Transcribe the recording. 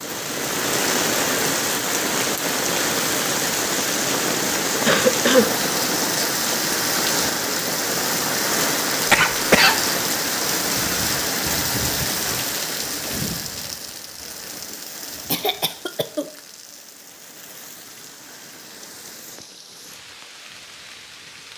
(no speech)